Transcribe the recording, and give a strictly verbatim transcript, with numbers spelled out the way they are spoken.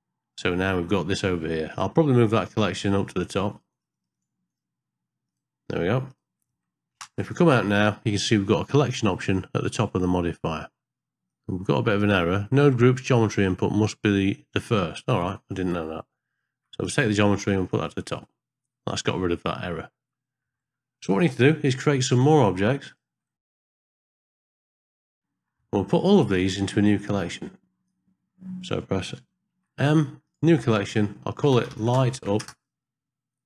So now we've got this over here. I'll probably move that collection up to the top. There we go. If we come out now, you can see we've got a collection option at the top of the modifier. We've got a bit of an error. Node groups geometry input must be the first. All right, I didn't know that. So we'll take the geometry and put that to the top. That's got rid of that error. So what we need to do is create some more objects. We'll put all of these into a new collection. So press M, new collection. I'll call it light up.